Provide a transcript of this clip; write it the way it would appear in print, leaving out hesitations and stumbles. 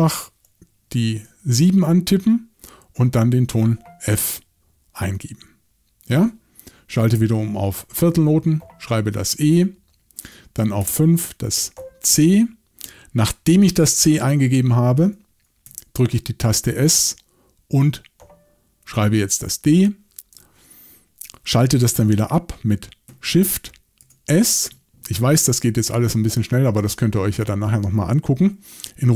die 7 antippen und dann den Ton F eingeben. Ja? Schalte wiederum auf Viertelnoten, schreibe das E, dann auf 5 das C. Nachdem ich das C eingegeben habe, drücke ich die Taste S und schreibe jetzt das D. Schalte das dann wieder ab mit Shift S. Ich weiß, das geht jetzt alles ein bisschen schnell, aber das könnt ihr euch ja dann nachher nochmal angucken.